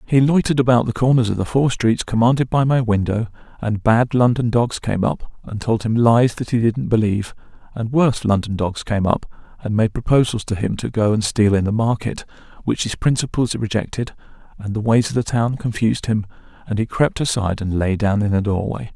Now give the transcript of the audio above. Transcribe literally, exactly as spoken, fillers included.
He loitered about the corners of the four streets commanded by my window, and bad London dogs came up and told him lies that he didn't believe, and worse London dogs came up and made proposals to him to go and steal in the market, which his principles rejected, and the ways of the town confused him, and he crept aside and lay down in a doorway.